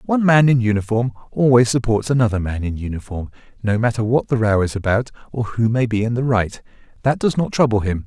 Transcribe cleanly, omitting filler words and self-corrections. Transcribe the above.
One man in uniform always supports another man in uniform, no matter what the row is about or who may be in the right. That does not trouble him.